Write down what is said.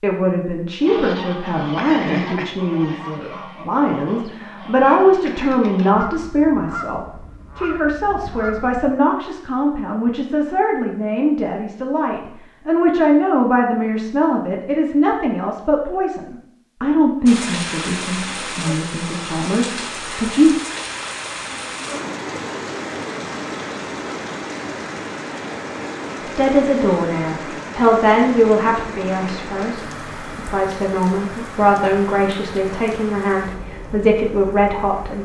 It would have been cheaper to have had lions to choose lions, but I was determined not to spare myself. She herself swears by some noxious compound which is absurdly named Daddy's Delight, and which I know by the mere smell of it is nothing else but poison. I don't think so, Mrs. Chalmers. Could you? Dead as a doornail. Till then we will have to be, I suppose, replied Sir Norman, rather ungraciously taking her hand as if it were red hot and